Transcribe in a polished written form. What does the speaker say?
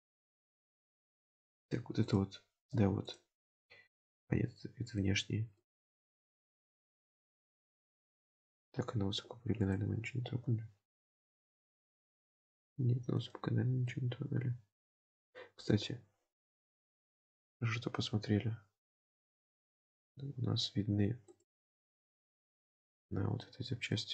Так, вот это вот, да, вот. Понятно, это внешнее. Так, и на высокополигональном мы ничего не трогали. Нет, на высокополигональном ничего не трогали. Кстати, что посмотрели. У нас видны на вот этой запчасти